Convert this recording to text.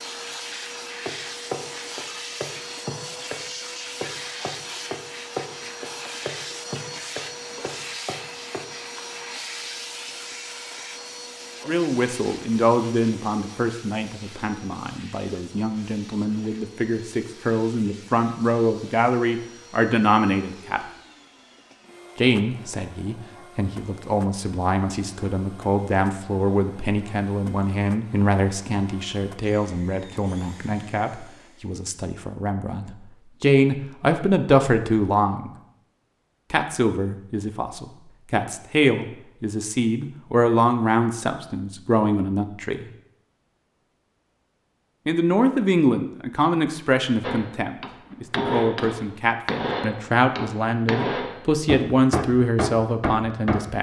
Real Whistle indulged in upon the first night of a pantomime by those young gentlemen with the figure 6 curls in the front row of the gallery are denominated cat. "Jane," said he, and he looked almost sublime as he stood on the cold damp floor with a penny candle in one hand, in rather scanty shirt tails and red Kilmarnock nightcap. He was a study for a Rembrandt. "Jane, I've been a duffer too long. Cat silver is a fossil. Cat's tail is a seed or a long round substance growing on a nut tree." In the north of England, a common expression of contempt is to call a person cat-fed. When a trout was landed, pussy at once threw herself upon it and dispatched